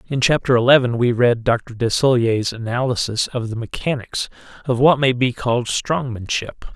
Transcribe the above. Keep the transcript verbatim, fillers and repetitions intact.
In Chapter eleven, we read Doctor Desaillier's analysis of the mechanics of what may be called strongmanship.